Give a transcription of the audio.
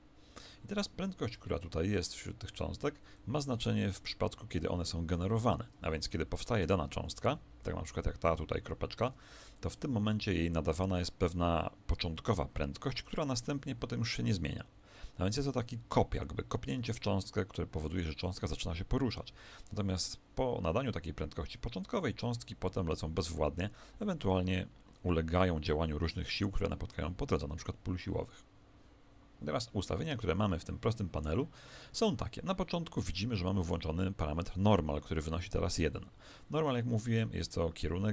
I teraz prędkość, która tutaj jest wśród tych cząstek, ma znaczenie w przypadku, kiedy one są generowane. A więc kiedy powstaje dana cząstka, tak na przykład jak ta tutaj kropeczka, to w tym momencie jej nadawana jest pewna początkowa prędkość, która następnie potem już się nie zmienia. A więc jest to taki kop, jakby kopnięcie w cząstkę, które powoduje, że cząstka zaczyna się poruszać. Natomiast po nadaniu takiej prędkości początkowej cząstki potem lecą bezwładnie, ewentualnie ulegają działaniu różnych sił, które napotkają po drodze, np. pól siłowych. Teraz ustawienia, które mamy w tym prostym panelu, są takie. Na początku widzimy, że mamy włączony parametr normal, który wynosi teraz 1. Normal, jak mówiłem, jest to kierunek